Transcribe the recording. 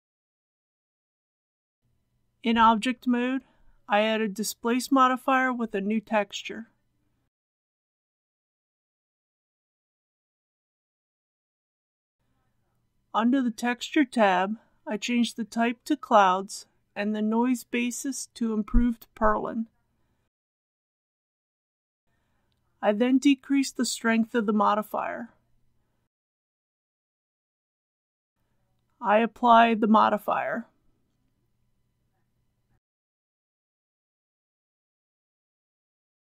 In object mode, I added displace modifier with a new texture. Under the Texture tab, I changed the type to Clouds and the noise basis to Improved Perlin. I then decreased the strength of the modifier. I apply the modifier.